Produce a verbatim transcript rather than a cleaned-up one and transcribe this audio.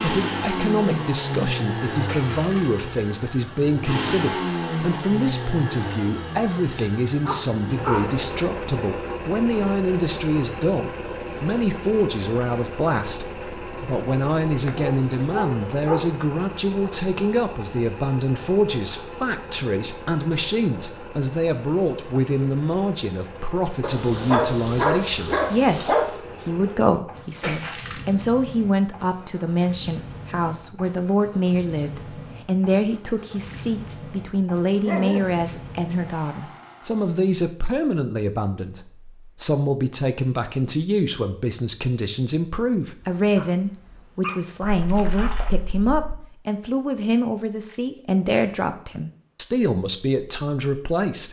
It is economic discussion, it is the value of things that is being considered, and from this point of view everything is in some degree destructible. When the iron industry is dull, many forges are out of blast, but when iron is again in demand there is a gradual taking up of the abandoned forges, factories and machines as they are brought within the margin of profitable utilization. Yes, he would go, he said. And so he went up to the mansion house where the Lord Mayor lived, and there he took his seat between the Lady Mayoress and her daughter. Some of these are permanently abandoned. Some will be taken back into use when business conditions improve. A raven, which was flying over, picked him up and flew with him over the sea and there dropped him. Steel must be at times replaced.